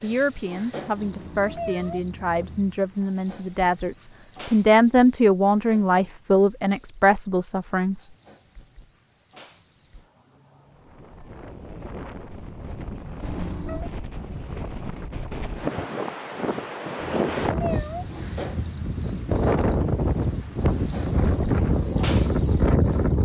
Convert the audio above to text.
The Europeans, having dispersed the Indian tribes and driven them into the deserts, condemned them to a wandering life full of inexpressible sufferings.